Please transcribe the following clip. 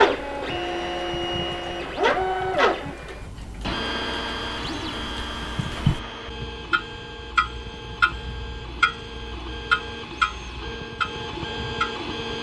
(no speech)